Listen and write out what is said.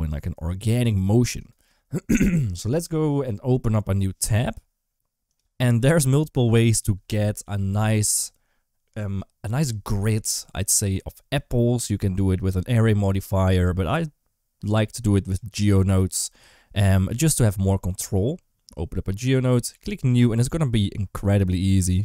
in like an organic motion. So let's go and open up a new tab. And there's multiple ways to get a nice grid, I'd say, of apples. You can do it with an array modifier, but I like to do it with GeoNodes just to have more control. Open up a GeoNode, click new, and it's gonna be incredibly easy.